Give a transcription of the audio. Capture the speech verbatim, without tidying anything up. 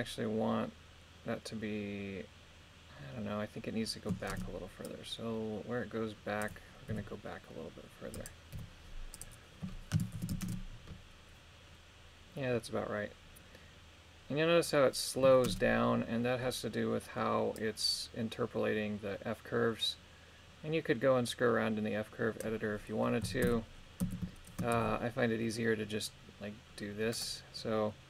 actually want that to be, I don't know, I think it needs to go back a little further. So where it goes back, we're going to go back a little bit further. Yeah, that's about right. And you'll notice how it slows down, and that has to do with how it's interpolating the F-curves. And you could go and screw around in the F-curve editor if you wanted to. Uh, I find it easier to just like do this. So